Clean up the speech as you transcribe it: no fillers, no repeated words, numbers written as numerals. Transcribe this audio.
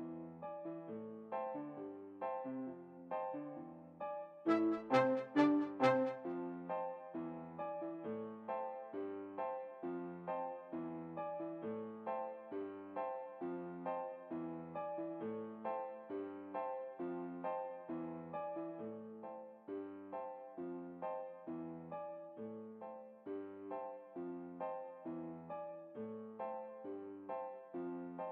(no speech)